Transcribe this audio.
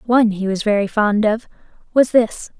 One he was very fond of was this: